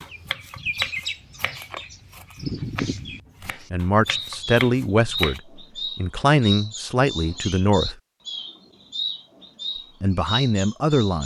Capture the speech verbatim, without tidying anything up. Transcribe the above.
and marched steadily westward, inclining slightly to the north. And behind them other lines.